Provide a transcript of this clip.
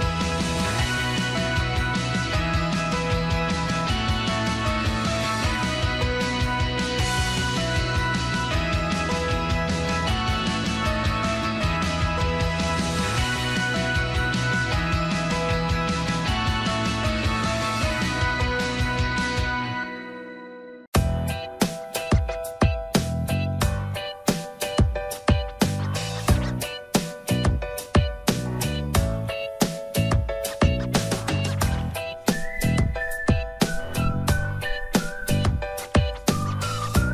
(no speech)